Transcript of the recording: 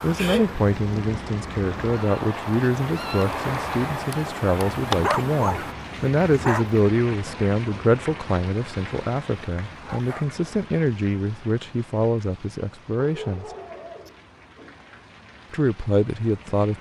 There's another point in Livingston's character about which readers of his books and students of his travels would like to know, and that is his ability to withstand the dreadful climate of Central Africa, and the consistent energy with which he follows up his explorations. To reply that he had thought of